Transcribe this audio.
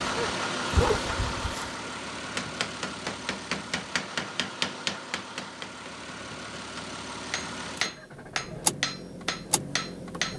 (no speech)